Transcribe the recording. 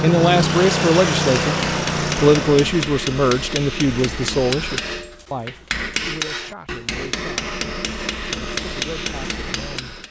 In the last race for legislature, political issues were submerged and the feud was the sole issue. Life, it would have shot him where he fell. The red pocket